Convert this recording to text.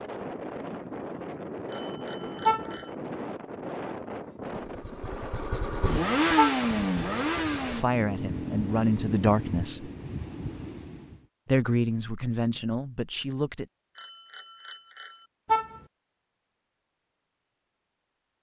Fire at him and run into the darkness. Their greetings were conventional, but she looked at